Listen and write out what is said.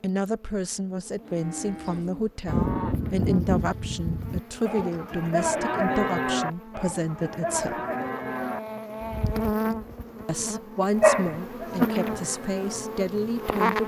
Another person was advancing from the hotel. An interruption, a trivial domestic interruption, presented itself. Yes, once more, and kept his face steadily turned